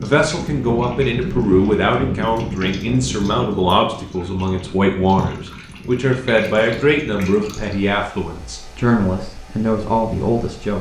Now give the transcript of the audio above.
The vessel can go up and into Peru without encountering insurmountable obstacles among its white waters, which are fed by a great number of petty affluents. Journalist, and knows all the oldest jokes.